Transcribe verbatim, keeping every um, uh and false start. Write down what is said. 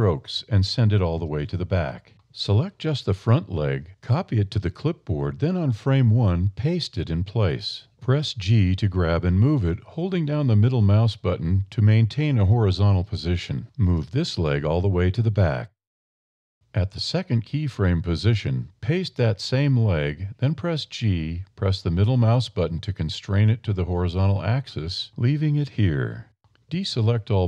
strokes and send it all the way to the back. Select just the front leg, copy it to the clipboard, then on frame one, paste it in place. Press G to grab and move it, holding down the middle mouse button to maintain a horizontal position. Move this leg all the way to the back. At the second keyframe position, paste that same leg, then press G, press the middle mouse button to constrain it to the horizontal axis, leaving it here. Deselect all